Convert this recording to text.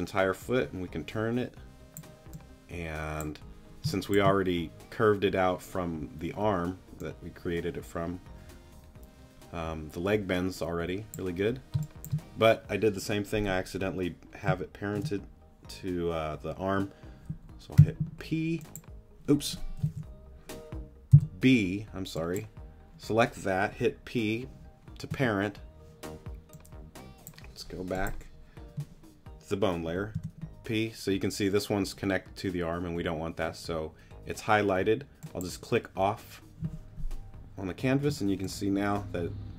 entire foot, and we can turn it. And since we already curved it out from the arm that we created it from, the leg bends already really good. But I did the same thing. I accidentally have it parented to the arm. So I'll hit P. Oops. B. I'm sorry. Select that. Hit P to parent. Let's go back to the bone layer. P. So you can see this one's connected to the arm, and we don't want that. So it's highlighted. I'll just click off on the canvas, and you can see now that